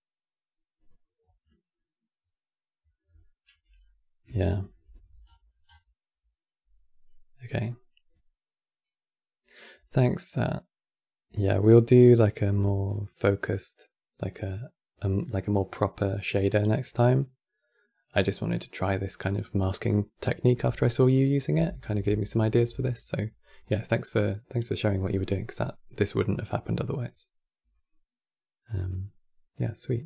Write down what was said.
Yeah. Okay. Thanks. Yeah, we'll do like a more focused, like a more proper shader next time. I just wanted to try this kind of masking technique after I saw you using it. It kind of gave me some ideas for this. So yeah, thanks for showing what you were doing, because this wouldn't have happened otherwise. Yeah, sweet.